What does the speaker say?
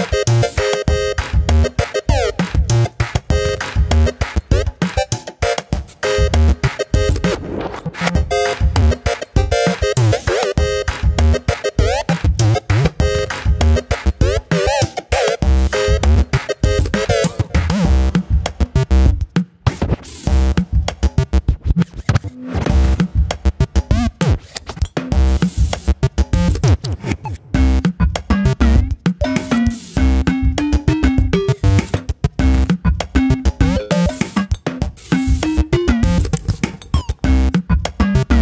(no speech)